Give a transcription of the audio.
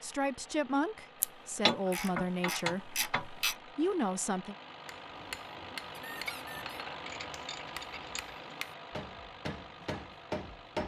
Striped Chipmunk, said Old Mother Nature. You know something.